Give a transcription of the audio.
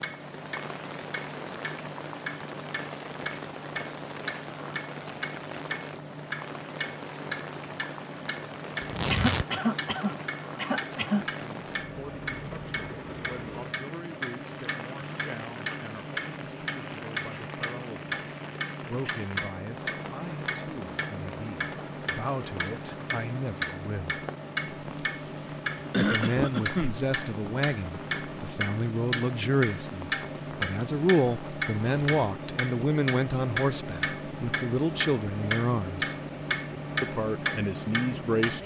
Broken by it, I too may be. Bow to it, I never will. If a man was possessed of a wagon, the family rode luxuriously. But as a rule, the men walked and the women went on horseback, with the little children in their arms. Apart and his knees braced